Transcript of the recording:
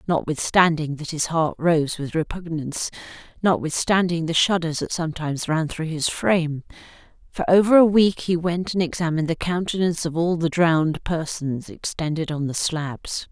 notwithstanding that his heart rose with repugnance, notwithstanding the shudders that sometimes ran through his frame. For over a week he went and examined the countenance of all the drowned persons extended on the slabs.